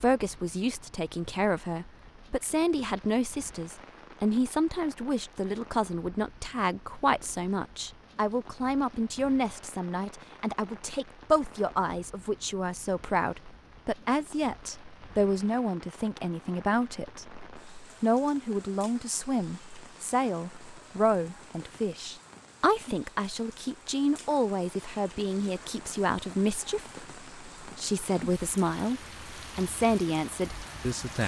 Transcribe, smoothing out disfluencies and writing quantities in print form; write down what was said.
Fergus was used to taking care of her, but Sandy had no sisters, and he sometimes wished the little cousin would not tag quite so much. I will climb up into your nest some night, and I will take both your eyes, of which you are so proud. But as yet, there was no one to think anything about it. No one who would long to swim, sail, row, and fish. I think I shall keep Jean always if her being here keeps you out of mischief, she said with a smile, and Sandy answered, "This is that."